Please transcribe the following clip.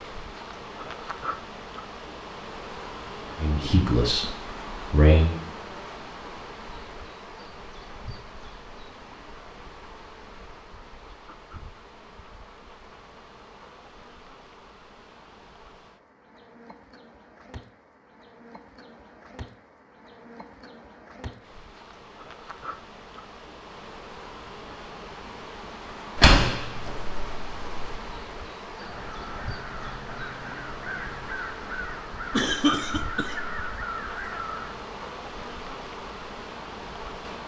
in heedless rain.